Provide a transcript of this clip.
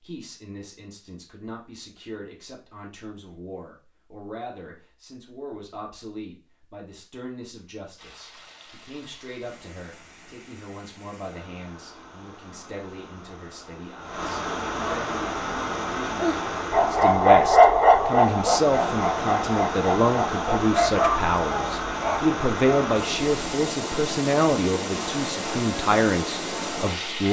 Peace in this instance could not be secured except on terms of war, or rather, since war was obsolete, by the sternness of justice. He came straight up to her, taking her once more by the hands, and looking steadily into her steady eyes. East and west, coming himself from the continent that alone could produce such powers, he had prevailed by sheer force of personality over the two supreme tyrants of